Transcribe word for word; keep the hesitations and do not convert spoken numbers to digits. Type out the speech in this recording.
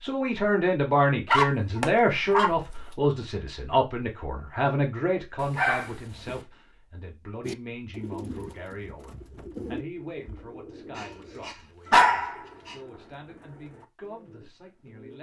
So we turned into Barney Kiernan's, and there, sure enough, was the citizen up in the corner, having a great confab with himself and that bloody mangy mongrel Gary Owen. And he waiting for what the sky was dropping away. So standing and begubbed, the sight nearly left.